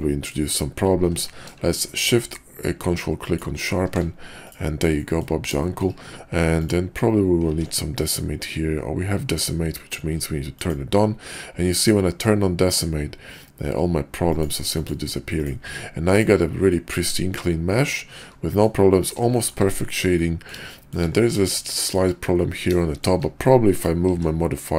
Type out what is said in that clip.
We introduce some problems. Let's shift control click on sharpen, and there you go, Bob's your uncle. And then probably we will need some decimate here, or we have decimate, which means we need to turn it on. And you see when I turn on decimate, all my problems are simply disappearing. And now you got a really pristine clean mesh with no problems, almost perfect shading. And there's a slight problem here on the top, but probably if I move my modifier